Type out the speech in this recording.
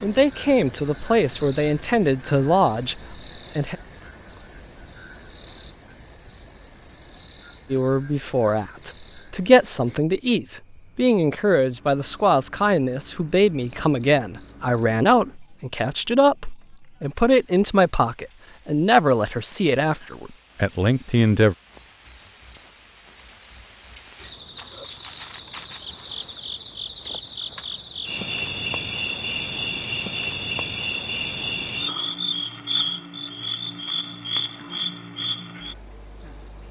When they came to the place where they intended to lodge, and they were before at, to get something to eat, being encouraged by the squaw's kindness, who bade me come again, I ran out and catched it up, and put it into my pocket, and never let her see it afterward. At length he endeavored